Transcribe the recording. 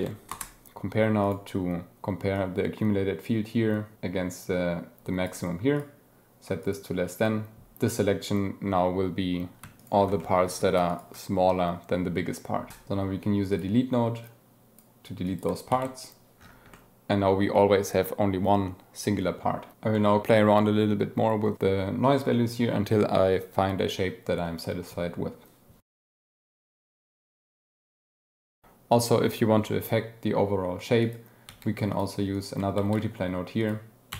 compare now to compare the accumulated field here against the maximum here. Set this to less than. This selection now will be all the parts that are smaller than the biggest part. So now we can use the delete node to delete those parts. And now we always have only one singular part. I will now play around a little bit more with the noise values here until I find a shape that I'm satisfied with. Also, if you want to affect the overall shape, we can also use another multiply node here